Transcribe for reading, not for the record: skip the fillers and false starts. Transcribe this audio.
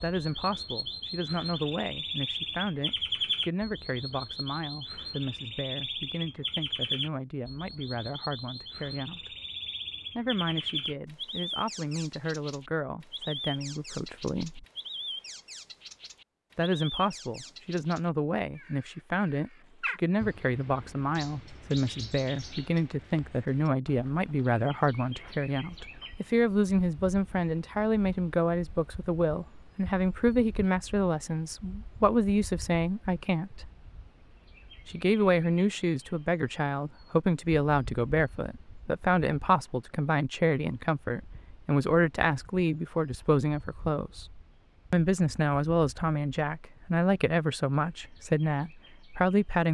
That is impossible. She does not know the way, and if she found it, she could never carry the box a mile, said Mrs. Bear, beginning to think that her new idea might be rather a hard one to carry out. Never mind if she did. It is awfully mean to hurt a little girl, said Demi reproachfully. That is impossible. She does not know the way, and if she found it, she could never carry the box a mile, said Mrs. Bear, beginning to think that her new idea might be rather a hard one to carry out. The fear of losing his bosom friend entirely made him go at his books with a will, and having proved that he could master the lessons, what was the use of saying, "I can't"? She gave away her new shoes to a beggar child, hoping to be allowed to go barefoot, but found it impossible to combine charity and comfort, and was ordered to ask leave before disposing of her clothes. "I'm in business now as well as Tommy and Jack, and I like it ever so much," said Nat, proudly patting